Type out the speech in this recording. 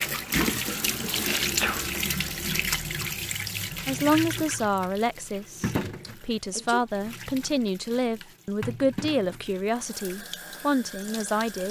As long as the Tsar Alexis, Peter's father, continued to live with a good deal of curiosity, wanting, as I did,